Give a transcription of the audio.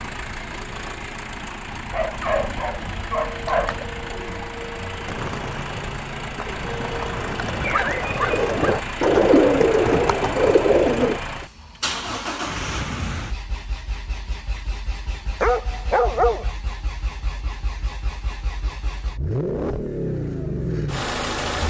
(no speech)